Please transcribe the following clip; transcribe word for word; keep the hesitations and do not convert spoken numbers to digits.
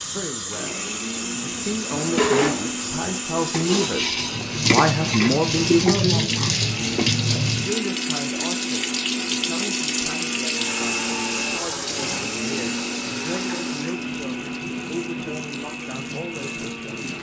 Very well. The king only owns five thousand livres. Why have more been given to him? During that time the Archbishop, becoming from time to time in charge of the rest of the year, regulating milk production, overturning lockdowns all over the place.